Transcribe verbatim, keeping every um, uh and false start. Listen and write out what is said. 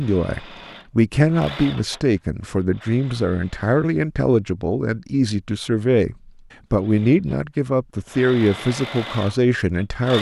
stimuli. We cannot be mistaken, for the dreams are entirely intelligible and easy to survey. But we need not give up the theory of physical causation entirely.